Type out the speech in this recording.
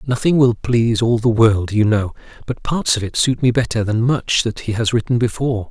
Nothing will please all the world, you know, but parts of it suit me better than much that he has written before.